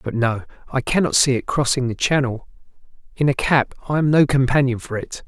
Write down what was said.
But no, I cannot see it crossing the channel. In a cap, I am no companion for it.